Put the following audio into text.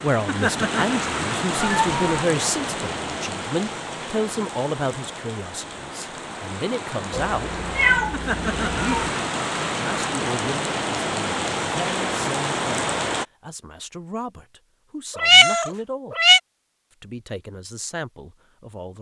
Whereon Mr. Andrews, who seems to have been a very sensible old gentleman, tells them all about his curiosities. And then it comes out... Master William is as Master Robert, who saw nothing at all, to be taken as the sample of all the